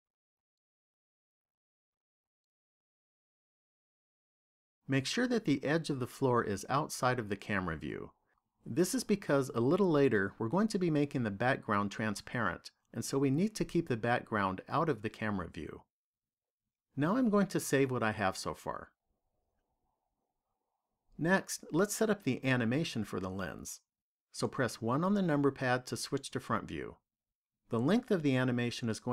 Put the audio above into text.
Make sure that the edge of the floor is outside of the camera view. This is because a little later we're going to be making the background transparent, and so we need to keep the background out of the camera view. Now I'm going to save what I have so far. Next, let's set up the animation for the lens. So press 1 on the number pad to switch to front view. The length of the animation is going